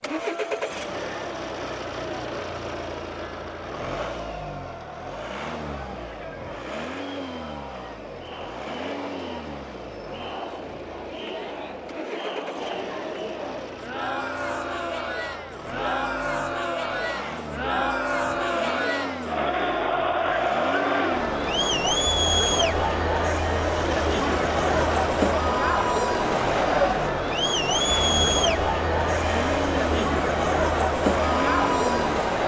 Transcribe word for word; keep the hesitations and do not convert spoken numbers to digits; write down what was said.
(no speech)